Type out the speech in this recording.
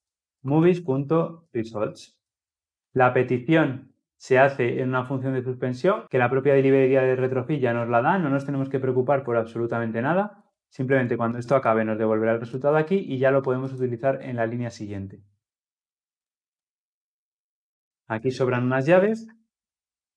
movies.results. La petición se hace en una función de suspensión que la propia librería de Retrofit ya nos la da, no nos tenemos que preocupar por absolutamente nada. Simplemente cuando esto acabe nos devolverá el resultado aquí y ya lo podemos utilizar en la línea siguiente. Aquí sobran unas llaves